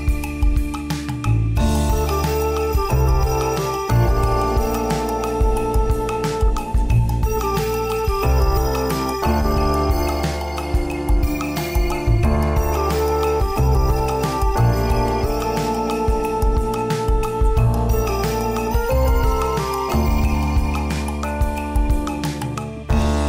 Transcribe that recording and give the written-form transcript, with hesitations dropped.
(no speech)